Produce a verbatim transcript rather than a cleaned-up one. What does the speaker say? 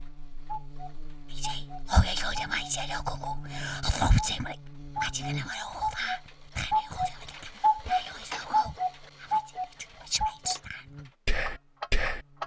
Dice, okay, go to my side, I'll go. I'll throw it to him, like, what's he gonna want to hold that? Can I hold it like that? I always go, go. I'm going to too much right.